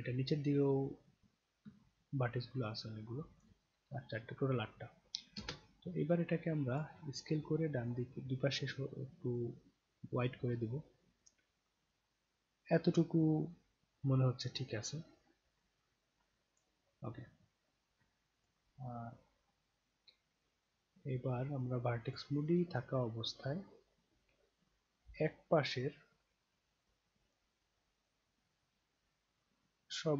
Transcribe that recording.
এটা নিচের দিকেও ভার্টেক্সগুলো আছে অনেকগুলো, আর 4টা, টোটাল 8টা। তো এবার এটাকে আমরা স্কেল করে ডান দিকে দুই পাশে একটু হোয়াইট করে দেব। এতটুকু মনে হচ্ছে ঠিক আছে। ওকে, এবার আমরা ভার্টেক্স মোডেই থাকা অবস্থায় এক পাশের সব